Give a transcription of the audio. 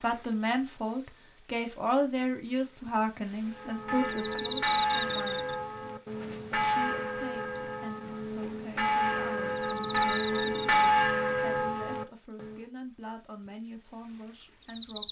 But the men folk gave all their ears to hearkening, and stood as close as they might. She escaped, and so came 3 hours on the skirts of the sea, having left of her skin and blood on many a thorn bush and rock